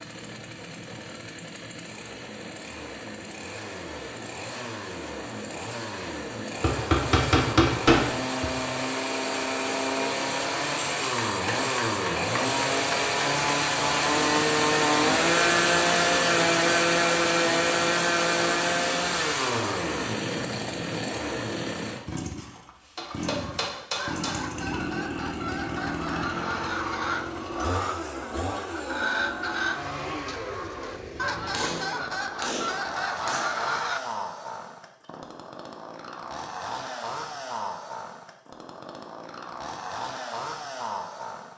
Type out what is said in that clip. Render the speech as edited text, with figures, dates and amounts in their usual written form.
(no speech)